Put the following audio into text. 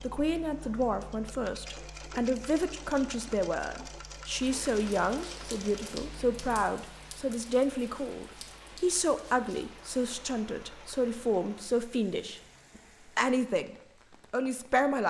The queen and the dwarf went first, and a vivid contrast they were. She so young, so beautiful, so proud, so disdainfully cold. He so ugly, so stunted, so deformed, so fiendish. Anything. Only spare my life.